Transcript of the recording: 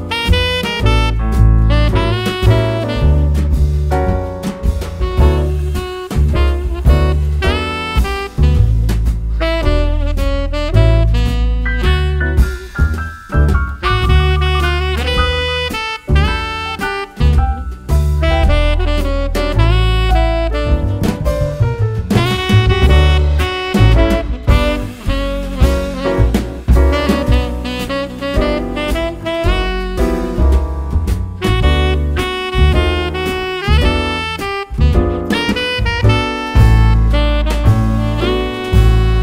(no speech)